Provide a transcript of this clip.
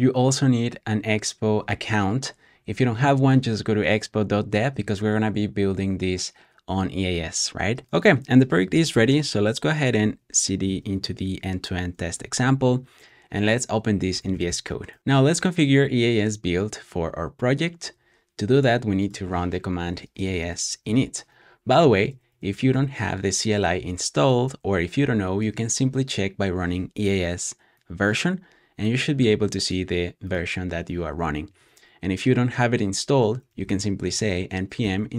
You also need an Expo account. If you don't have one, just go to expo.dev because we're going to be building this on EAS, right? Okay, and the project is ready. So let's go ahead and cd into the end-to-end test example. And let's open this in VS Code. Now let's configure EAS build for our project. To do that, we need to run the command EAS init. By the way, if you don't have the CLI installed, or if you don't know, you can simply check by running EAS version, and you should be able to see the version that you are running. And if you don't have it installed, you can simply say npm